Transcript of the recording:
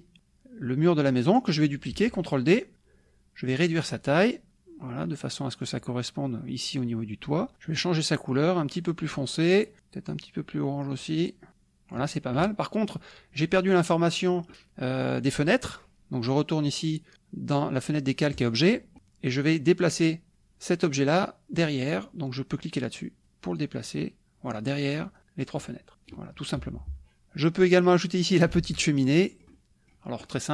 le mur de la maison que je vais dupliquer, CTRL-D. Je vais réduire sa taille, voilà, de façon à ce que ça corresponde ici au niveau du toit. Je vais changer sa couleur, un petit peu plus foncé, peut-être un petit peu plus orange aussi. Voilà, c'est pas mal. Par contre, j'ai perdu l'information des fenêtres. Donc je retourne ici dans la fenêtre des calques et objets, et je vais déplacer cet objet-là derrière. Donc je peux cliquer là-dessus pour le déplacer. Voilà, derrière les 3 fenêtres. Voilà, tout simplement. Je peux également ajouter ici la petite cheminée. Alors très simple.